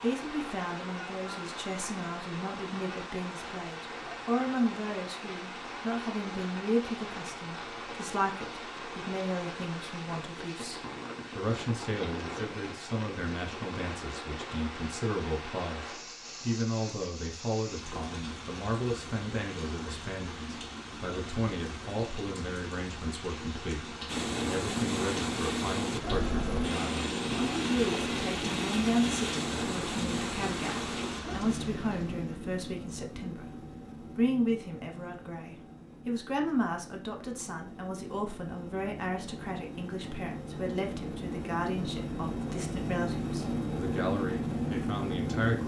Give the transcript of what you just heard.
These will be found among those whose chests and arms will not admit of being displayed, or among those who, not having been reared to the custom, dislike it, with many other things from want of use. The Russian sailors exhibited some of their national dances which gained considerable applause, even although they followed upon the marvelous fandangos of the Spaniards. By the 20th, all preliminary arrangements were complete, and everything ready for a final departure from the island. He was taken home down the city to Kattegat, and was to be home during the first week in September, bringing with him Everard Grey. He was Grandmamma's adopted son and was the orphan of very aristocratic English parents who had left him to the guardianship of distant relatives. In the gallery, they found the entire